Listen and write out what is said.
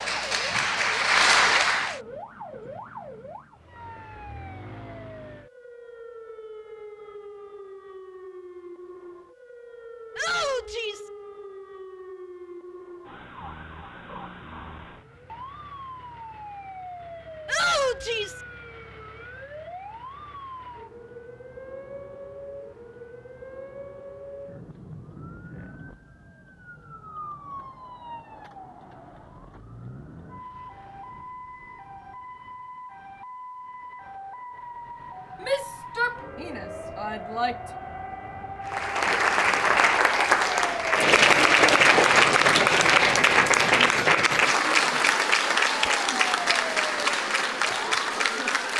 Oh, jeez! Oh, jeez! Mr. Penis, I'd like to...